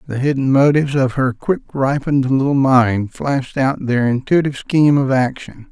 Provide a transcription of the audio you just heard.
The hidden motives of her quick-ripened little mind flashed out their intuitive scheme of action.